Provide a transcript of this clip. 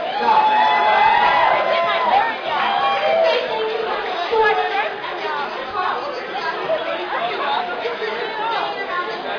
(no speech)